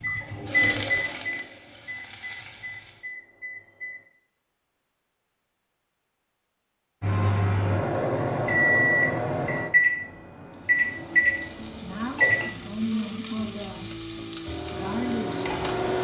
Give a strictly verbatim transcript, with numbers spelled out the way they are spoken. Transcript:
Now, onion, powder, garlic.